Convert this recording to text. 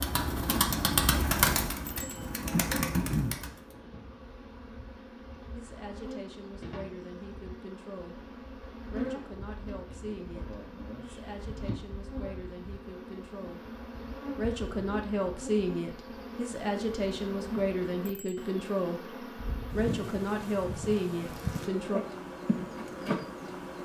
His agitation was greater than he could control. Rachel could not help seeing it. His agitation was greater than he could control. Rachel could not help seeing it. His agitation was greater than he could control. Rachel could not help seeing it. Control.